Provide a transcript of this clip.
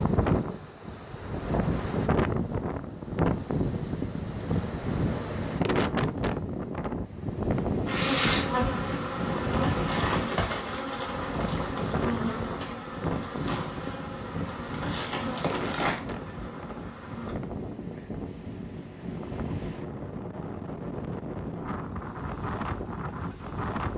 (no speech)